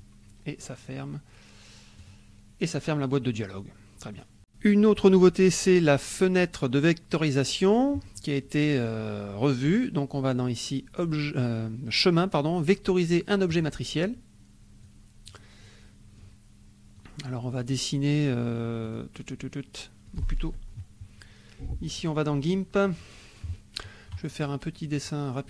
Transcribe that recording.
Et ça ferme la boîte de dialogue. Très bien. Une autre nouveauté, c'est la fenêtre de vectorisation qui a été revue. Donc on va dans ici chemin, vectoriser un objet matriciel. Alors on va dessiner ou plutôt ici on va dans GIMP. Je vais faire un petit dessin rapide.